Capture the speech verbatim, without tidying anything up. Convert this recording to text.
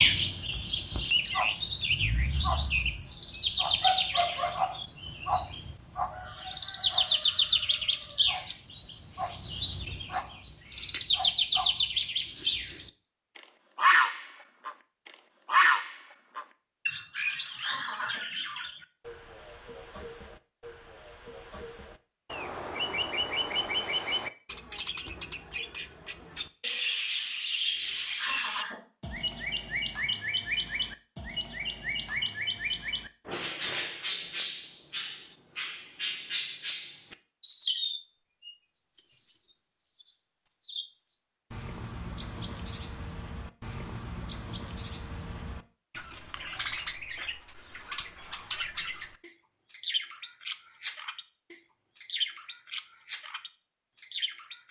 (no speech)